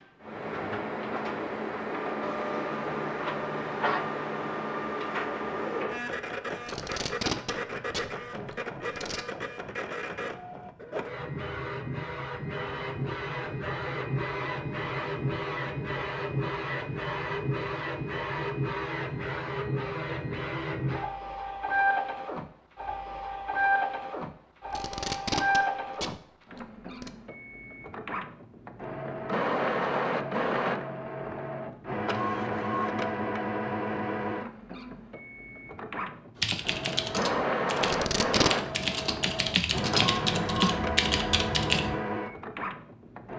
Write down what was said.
(no speech)